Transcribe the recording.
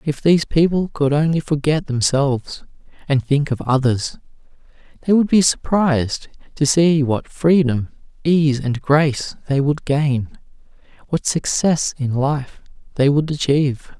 If these people could only forget themselves and think of others, they would be surprised to see what freedom, ease, and grace they would gain, what success in life they would achieve.